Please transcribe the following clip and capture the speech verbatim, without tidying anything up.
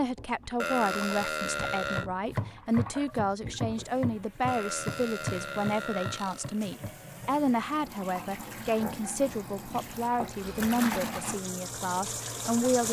had kept her word in reference to Edna Wright, and the two girls exchanged only the barest civilities whenever they chanced to meet. Eleanor had, however, gained considerable popularity with a number of the senior class and wielded